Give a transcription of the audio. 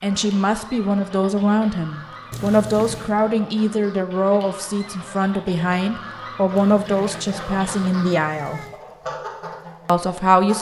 And she must be one of those around him. One of those crowding either the row of seats in front or behind, or one of those just passing in the aisle. Of how you